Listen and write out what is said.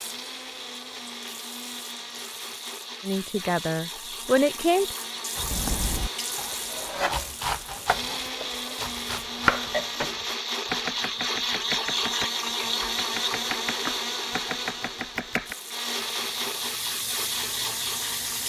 Together. When it came